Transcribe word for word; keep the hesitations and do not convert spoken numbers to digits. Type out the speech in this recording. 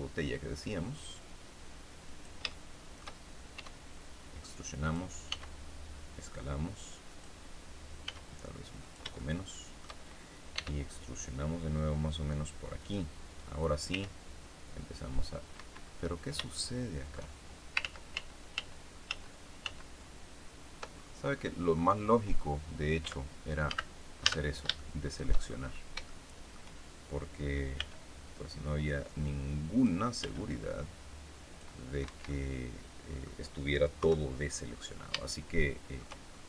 botella que decíamos. Extrusionamos, escalamos, tal vez un poco menos, y extrusionamos de nuevo más o menos por aquí. Ahora sí empezamos a... ¿Pero qué sucede acá? Sabe que lo más lógico, de hecho, era hacer eso, deseleccionar, porque pues no había ninguna seguridad de que eh, estuviera todo deseleccionado. Así que eh,